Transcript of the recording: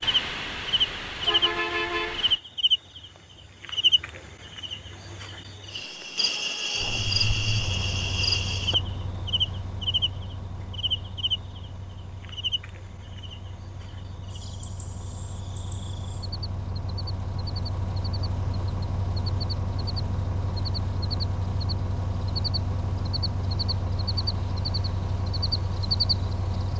(no speech)